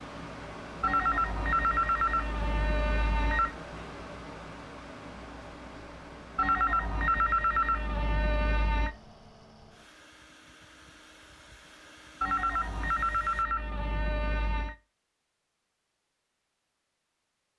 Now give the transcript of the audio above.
(no speech)